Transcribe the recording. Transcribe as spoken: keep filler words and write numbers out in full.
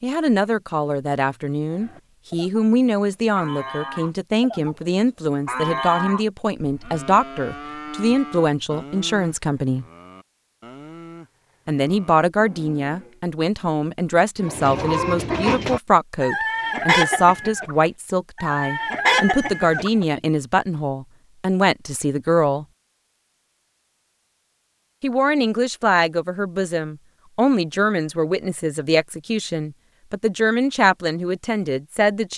He had another caller that afternoon. He whom we know as the onlooker came to thank him for the influence that had got him the appointment as doctor to the influential insurance company. And then he bought a gardenia and went home and dressed himself in his most beautiful frock coat and his softest white silk tie, and put the gardenia in his buttonhole, and went to see the girl. He wore an English flag over her bosom. Only Germans were witnesses of the execution, but the German chaplain who attended said that she